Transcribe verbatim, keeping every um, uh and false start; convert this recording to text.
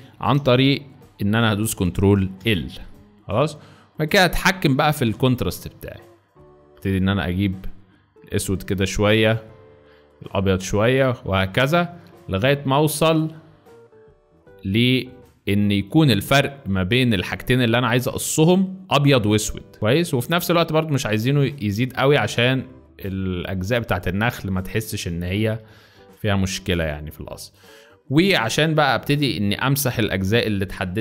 عن طريق ان انا هدوس كنترول ال خلاص. بعد كده اتحكم بقى في الكونتراست بتاعي، ابتدي ان انا اجيب الاسود كده شويه، الابيض شويه، وهكذا لغايه ما اوصل لان يكون الفرق ما بين الحاجتين اللي انا عايز اقصهم ابيض واسود كويس. وفي نفس الوقت برضو مش عايزينه يزيد قوي عشان الاجزاء بتاعت النخل ما تحسش ان هي فيها مشكله يعني في القص. وعشان بقى ابتدي اني امسح الاجزاء اللي اتحددت